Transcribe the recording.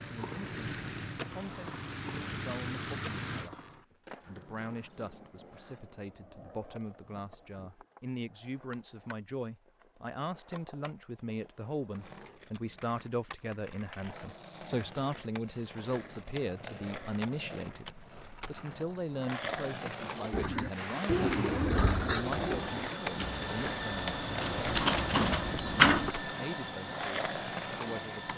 In Princeton, the contents of split down the poppy cellar, and a brownish dust was precipitated to the bottom of the glass jar. In the exuberance of my joy, I asked him to lunch with me at the Holborn, and we started off together in a hansom. So startling would his results appear to the uninitiated, that until they learned the processes by which he had arrived at it, they might well consider him as a nickname. Aided those thoughts as to whether the